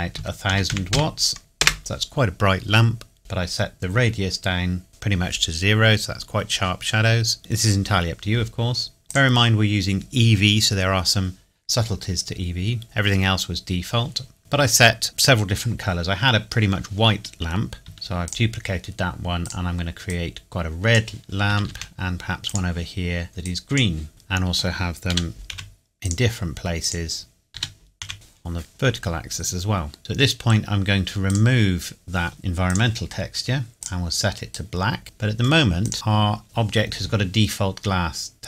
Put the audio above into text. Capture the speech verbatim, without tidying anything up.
at a thousand watts. So that's quite a bright lamp, but I set the radius down pretty much to zero, so that's quite sharp shadows. This is entirely up to you, of course. Bear in mind we're using E V, so there are some subtleties to E V. Everything else was default, but I set several different colors. I had a pretty much white lamp, so I've duplicated that one, and I'm going to create quite a red lamp and perhaps one over here that is green, and also have them in different places on the vertical axis as well. So at this point I'm going to remove that environmental texture and we'll set it to black. But at the moment our object has got a default glass